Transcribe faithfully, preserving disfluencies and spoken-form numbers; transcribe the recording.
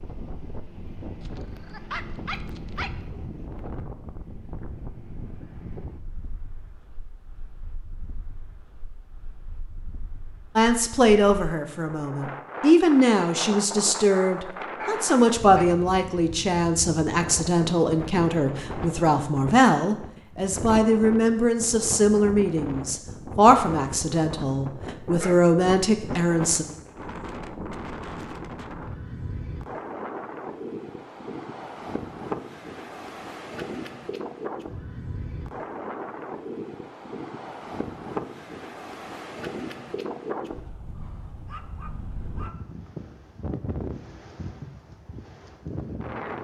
Lance played over her for a moment. Even now she was disturbed, not so much by the unlikely chance of an accidental encounter with Ralph Marvell, as by the remembrance of similar meetings, far from accidental, with the romantic Aronson.